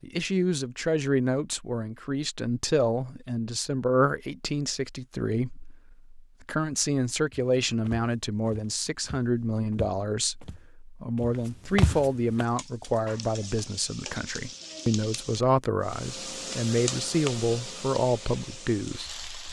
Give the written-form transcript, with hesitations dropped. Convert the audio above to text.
The issues of Treasury notes were increased until, in December 1863, the currency in circulation amounted to more than $600 million, or more than threefold the amount required by the business of the country. The notes was authorized and made receivable for all public dues.